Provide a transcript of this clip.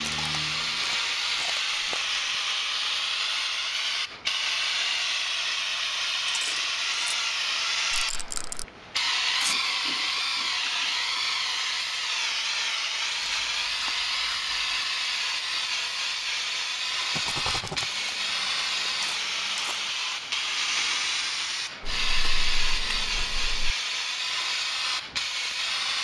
(no speech)